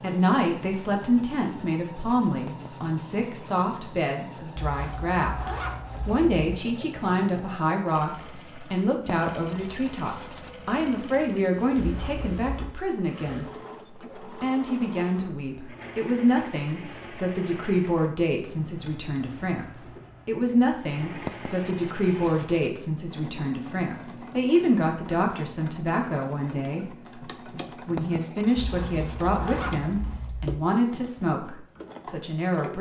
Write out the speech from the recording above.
At night they slept in tents made of palm leaves, on thick, soft beds of dried grass. One day Chee-Chee climbed up a high rock and looked out over the treetops. "I am afraid we are going to be taken back to prison again," and he began to weep. It was nothing that the decree bore date since his return to France. They even got the doctor some tobacco one day when he had finished what he had brought with him and wanted to smoke. Such an error